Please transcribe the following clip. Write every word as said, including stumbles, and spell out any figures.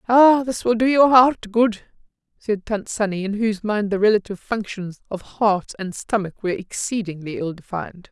"Ah, this will do your heart good," said Tant Sunny, in whose mind the relative functions of heart and stomach were exceedingly ill-defined.